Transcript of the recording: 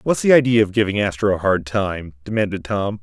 "What's the idea of giving Astro a hard time?" demanded Tom.